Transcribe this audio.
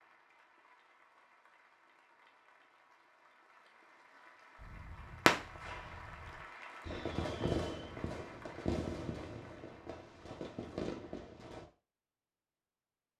(no speech)